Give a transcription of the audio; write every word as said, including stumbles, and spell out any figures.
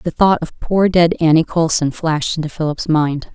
The thought of poor dead Annie Coulson flashed into Philip's mind.